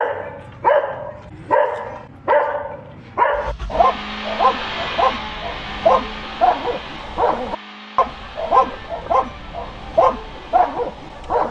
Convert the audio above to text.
(no speech)